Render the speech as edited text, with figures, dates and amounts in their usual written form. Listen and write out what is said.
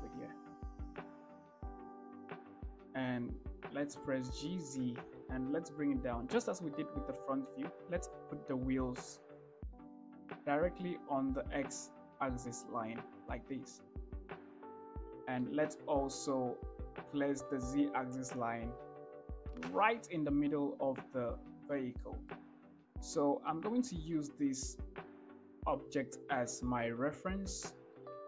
with here, and let's press GZ and let's bring it down just as we did with the front view. Let's put the wheels directly on the X-axis line like this, and let's also place the Z-axis line right in the middle of the vehicle. So I'm going to use this object as my reference,